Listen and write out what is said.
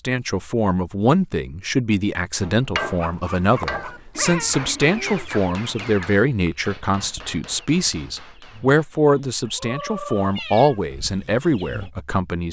substantial form of one thing should be the accidental form of another, since substantial forms of their very nature constitute species, wherefore the substantial form always and everywhere accompanies